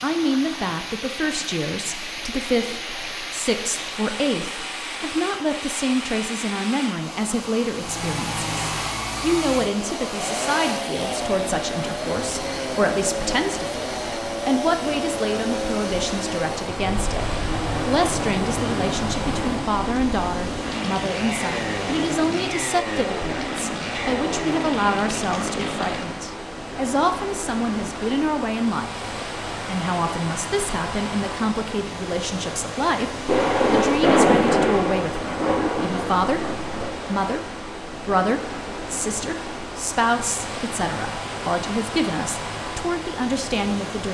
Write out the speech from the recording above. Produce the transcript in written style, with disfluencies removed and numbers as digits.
I mean the fact that the first years, to the 5th, 6th, or 8th, have not left the same traces in our memory as have later experiences. You know what antipathy society feels toward such intercourse, or at least pretends to feel, and what weight is laid on the prohibitions directed against it. Less strained is the relationship between father and daughter, mother and son, and it is only a deceptive appearance by which we have allowed ourselves to be frightened. As often as someone has been in our way in life, and how often must this happen in the complicated relationships of life, the dream is ready to do away with him. Be he father, mother, brother, sister, spouse, etc., Elijah has given us toward the understanding of the dream.